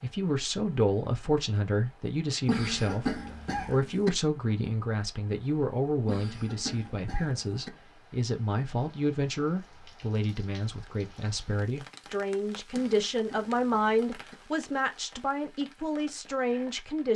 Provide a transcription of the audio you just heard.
if you were so dull a fortune hunter that you deceived yourself, or if you were so greedy and grasping that you were over-willing to be deceived by appearances, is it my fault, you adventurer? The lady demands with great asperity. Strange condition of my mind was matched by an equally strange condition